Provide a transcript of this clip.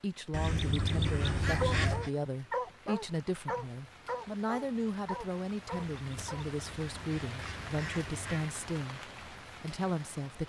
Each longed to be tender and affectionate with the other, each in a different way, but neither knew how to throw any tenderness into this first greeting, ventured to stand still, and tell himself that